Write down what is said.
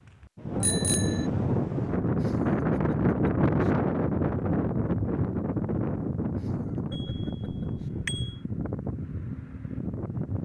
(no speech)